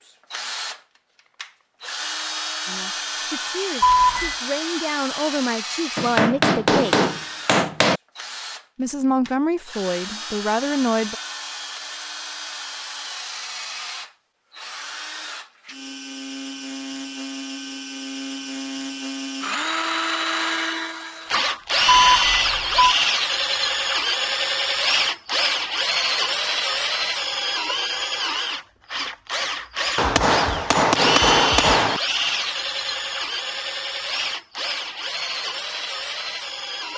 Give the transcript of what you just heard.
The tears keep raining down over my cheeks while I mix the cake. Mrs. Montgomery Floyd, though rather annoyed by